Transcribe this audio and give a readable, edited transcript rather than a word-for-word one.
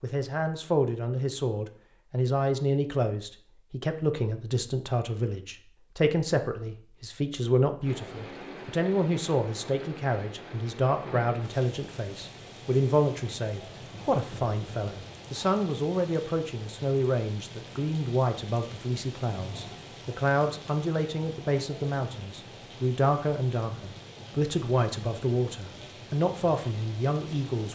With his hands folded under his sword and his eyes nearly closed, he kept looking at the distant Tartar village. Taken separately, his features were not beautiful, but anyone who saw his stately carriage and his dark-browed, intelligent face would involuntarily say, "What a fine fellow!" The sun was already approaching the snowy range that gleamed white above the fleecy clouds. The clouds, undulating at the base of the mountains, grew darker and darker, glittered white above the water, and not far from him young eagles